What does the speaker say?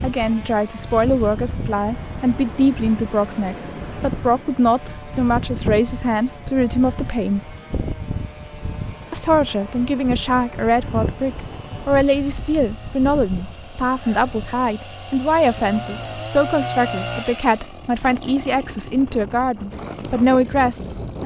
Again he tried to spoil the work as a fly, and bit deeply into Brok's neck, but Brok would not so much as raise his hand to rid him of the pain. Worse torture than giving a shark a red-hot prick, or a lazy seal Rinaldo fastened up with hide and wire fences so constructed that the cat might find easy access into a garden, but no egress,